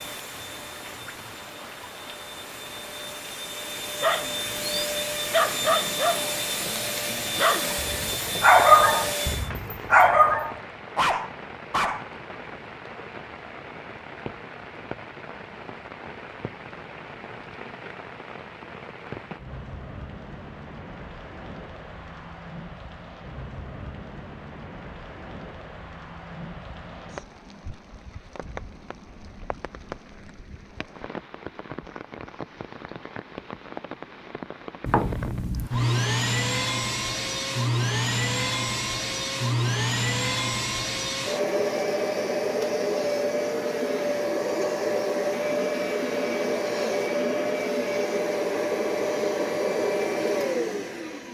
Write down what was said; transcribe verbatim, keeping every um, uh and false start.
(no speech)